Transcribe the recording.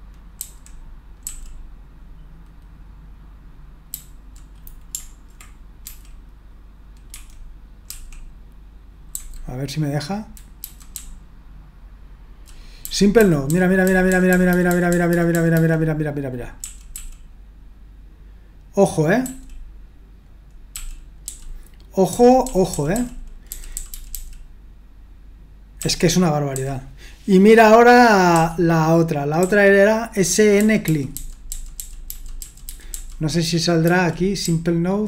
A ver si me deja. Simple no. Mira. Ojo, Ojo, Es que es una barbaridad. Y mira ahora la otra. La otra era SNCLI. No sé si saldrá aquí. Simple Node.